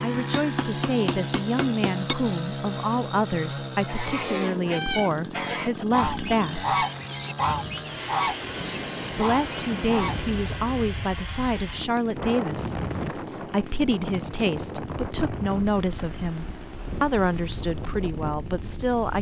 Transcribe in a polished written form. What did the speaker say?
I rejoice to say that the young man whom, of all others, I particularly abhor, has left Bath. The last 2 days he was always by the side of Charlotte Davis. I pitied his taste, but took no notice of him. Father understood pretty well, but still I